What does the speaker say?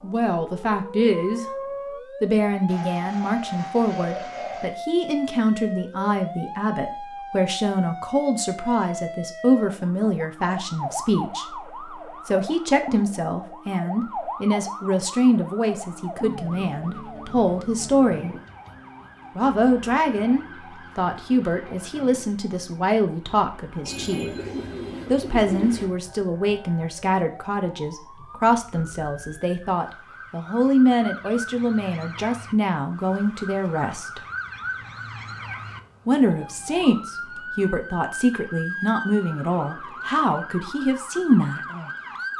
Well, the fact is, the Baron began, marching forward, that he encountered the eye of the abbot, where shone a cold surprise at this overfamiliar fashion of speech. So he checked himself and, in as restrained a voice as he could command, told his story. "Bravo, dragon!" thought Hubert as he listened to this wily talk of his chief. Those peasants who were still awake in their scattered cottages crossed themselves as they thought, "The holy men at Oyster-le-Main are just now going to their rest." "Wonder of saints!" Hubert thought secretly, not moving at all. How could he have seen that?